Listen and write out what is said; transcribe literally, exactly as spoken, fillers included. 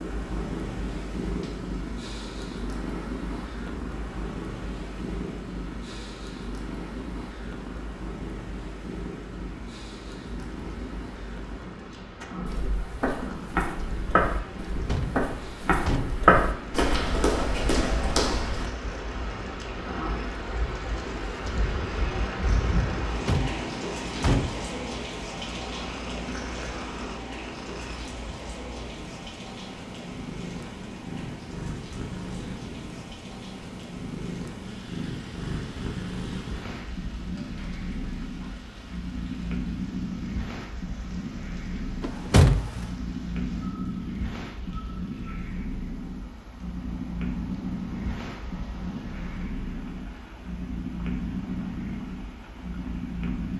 (no speech)